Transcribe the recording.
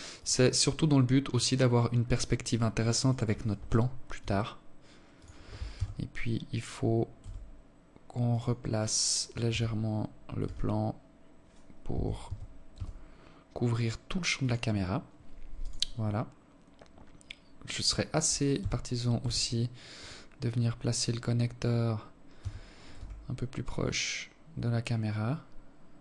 C'est surtout dans le but aussi d'avoir une perspective intéressante avec notre plan plus tard. Et puis il faut qu'on replace légèrement le plan pour couvrir tout le champ de la caméra. Voilà. Je serais assez partisan aussi de venir placer le connecteur un peu plus proche de la caméra.